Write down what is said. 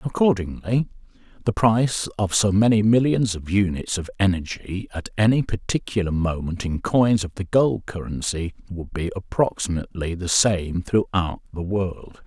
Accordingly, the price of so many millions of units of energy at any particular moment in coins of the gold currency would be approximately the same throughout the world.